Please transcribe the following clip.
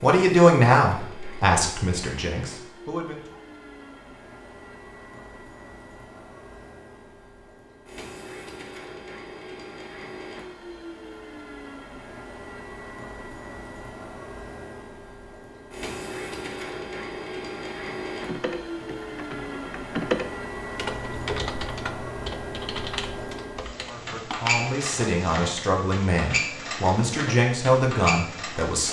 "What are you doing now?" asked Mr. Jinx, who had been... calmly sitting on a struggling man, while Mr. Jinx held a gun that was